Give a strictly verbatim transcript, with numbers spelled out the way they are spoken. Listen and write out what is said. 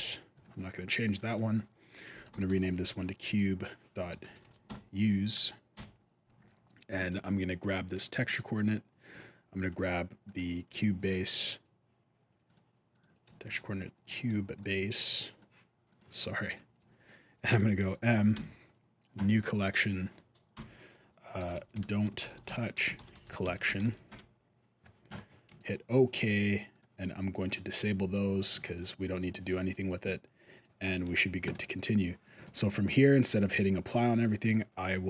it. I'm not going to change that one. I'm going to rename this one to cube.use. And I'm going to grab this texture coordinate. I'm going to grab the cube base, texture coordinate cube base, sorry. And I'm going to go M, new collection, uh, don't touch collection, hit OK, and I'm going to disable those because we don't need to do anything with it, and we should be good to continue. So from here, instead of hitting apply on everything, I will